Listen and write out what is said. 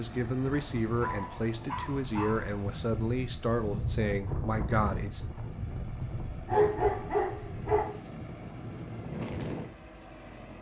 was given the receiver and placed it to his ear and was suddenly startled, saying, "My God, it's..."